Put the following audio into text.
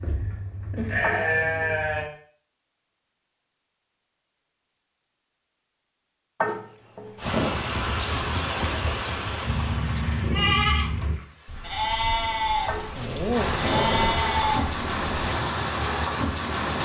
(no speech)